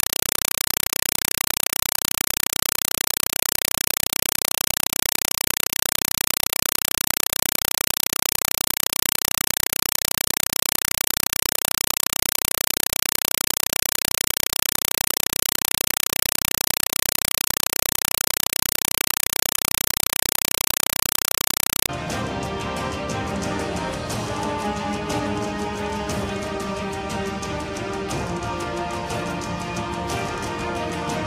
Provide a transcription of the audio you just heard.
(no speech)